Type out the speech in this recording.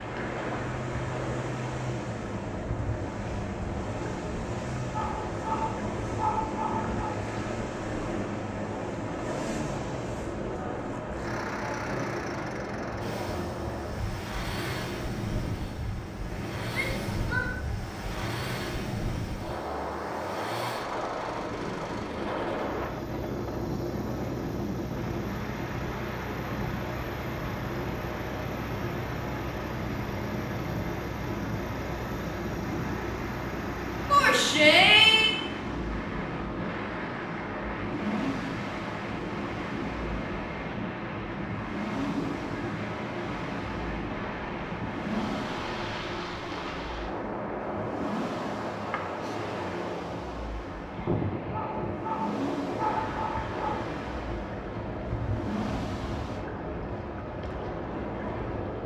(no speech)